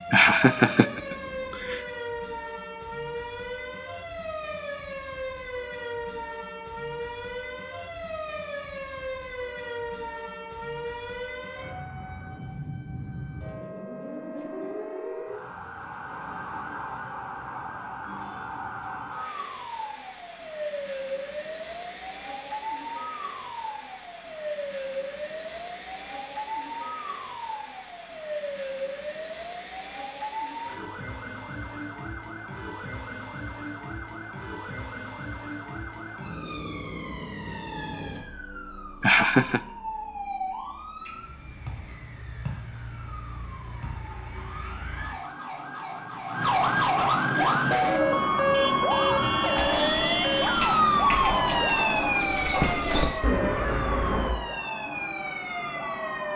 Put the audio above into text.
(no speech)